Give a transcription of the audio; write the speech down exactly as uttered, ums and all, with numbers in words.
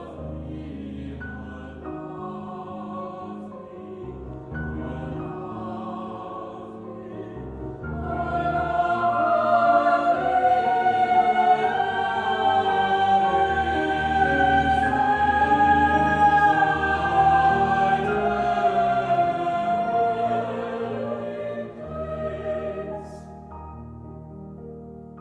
(no speech)